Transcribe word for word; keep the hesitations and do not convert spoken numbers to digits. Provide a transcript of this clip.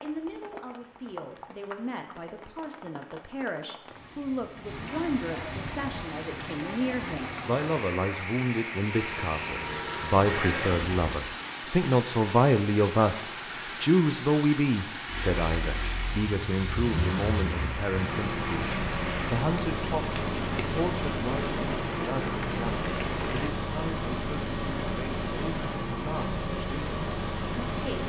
In the middle of a field they were met by the parson of the parish, who looked with wonder at the procession as it came near him. Thy lover lies wounded in this castle, thy preferred lover. Think not so vilely of us, Jews though we be, said Isaac, eager to improve the moment of apparent sympathy. The hunted fox, a tortured wild beast who loves its young, who despises and persecutes raised children, laugh and shriek. The page